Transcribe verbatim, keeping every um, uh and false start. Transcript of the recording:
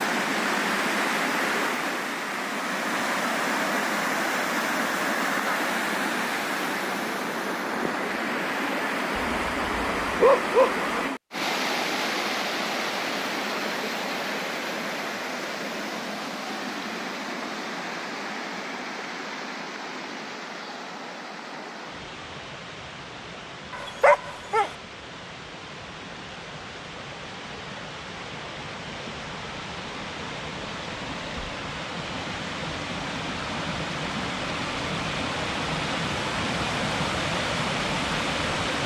(no speech)